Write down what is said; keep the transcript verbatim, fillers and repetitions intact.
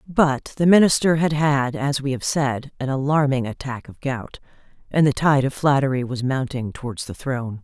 But the minister had had, as we have said, an alarming attack of gout, and the tide of flattery was mounting towards the throne.